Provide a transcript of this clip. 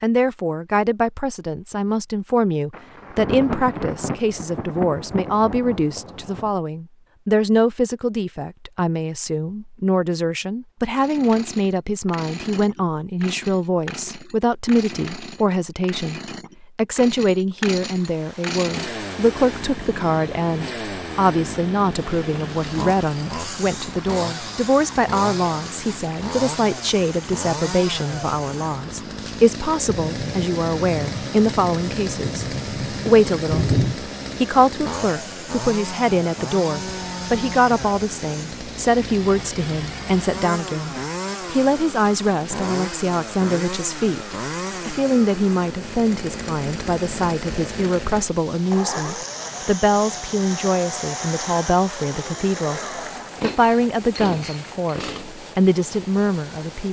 and therefore, guided by precedents, I must inform you that in practice, cases of divorce may all be reduced to the following. There's no physical defect, I may assume, nor desertion, but having once made up his mind, he went on in his shrill voice, without timidity or hesitation, accentuating here and there a word. The clerk took the card and, obviously not approving of what he read on it, went to the door. Divorce by our laws, he said, with a slight shade of disapprobation of our laws, is possible, as you are aware, in the following cases. Wait a little. He called to a clerk, who put his head in at the door, but he got up all the same, said a few words to him, and sat down again. He let his eyes rest on Alexey Alexandrovich's feet, feeling that he might offend his client by the sight of his irrepressible amusement, the bells pealing joyously from the tall belfry of the cathedral, the firing of the guns on the fort, and the distant murmur of the people.